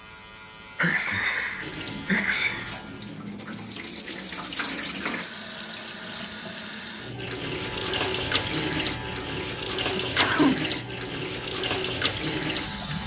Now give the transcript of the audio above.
Pixie. Pixie.